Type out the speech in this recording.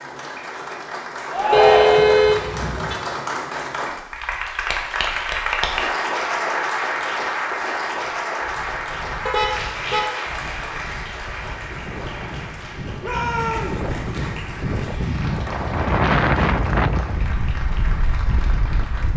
(no speech)